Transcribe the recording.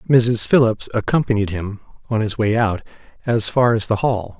Mrs. Phillips accompanied him, on his way out, as far as the hall.